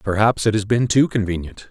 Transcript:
Perhaps it has been too convenient.